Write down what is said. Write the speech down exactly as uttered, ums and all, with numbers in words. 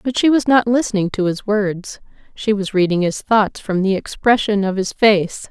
But she was not listening to his words. She was reading his thoughts from the expression of his face.